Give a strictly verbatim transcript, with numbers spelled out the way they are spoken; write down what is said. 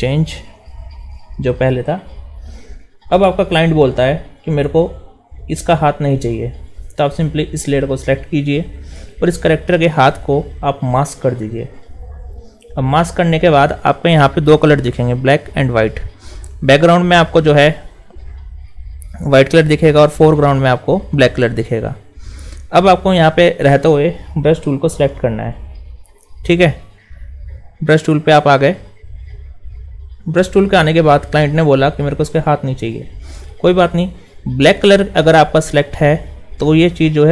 Change जो पहले था। अब आपका क्लाइंट बोलता है कि मेरे को इसका हाथ नहीं चाहिए, तो आप सिंपली इस लेयर को सिलेक्ट कीजिए और इस कैरेक्टर के हाथ को आप मास्क कर दीजिए। अब मास्क करने के बाद आपको यहाँ पे दो कलर दिखेंगे, ब्लैक एंड वाइट। बैकग्राउंड में आपको जो है वाइट कलर दिखेगा और फोरग्राउंड में आपको ब्लैक कलर दिखेगा। अब आपको यहाँ पे रहते हुए ब्रश टूल को सिलेक्ट करना है, ठीक है। ब्रश टूल पे आप आ गए। ब्रश टूल के आने के बाद क्लाइंट ने बोला कि मेरे को इसके हाथ नहीं चाहिए, कोई बात नहीं। ब्लैक कलर अगर आपका सिलेक्ट है तो ये चीज़ जो है